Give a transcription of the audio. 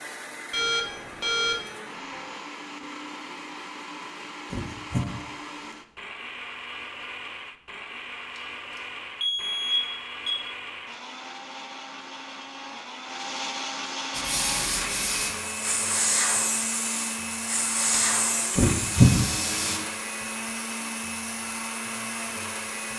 (no speech)